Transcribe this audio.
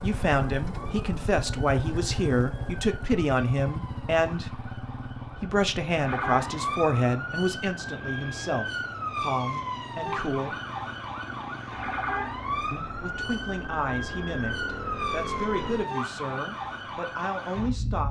You found him. He confessed why he was here. You took pity on him, and... He brushed a hand across his forehead and was instantly himself, calm and cool. With twinkling eyes, he mimicked, "That's very good of you, sir, but I'll only stop